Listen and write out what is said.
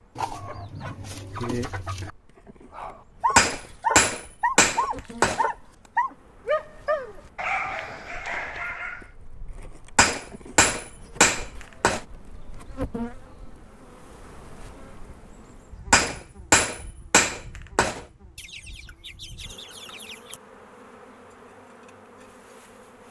Oke.